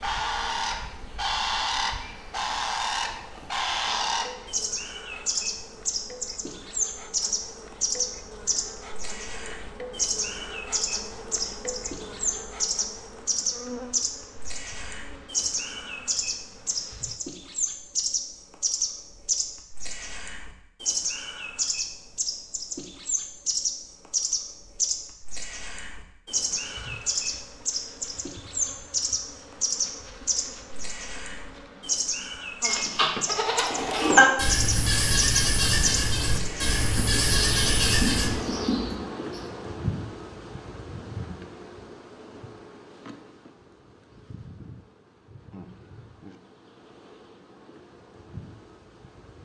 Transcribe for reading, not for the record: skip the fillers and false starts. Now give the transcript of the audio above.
(no speech)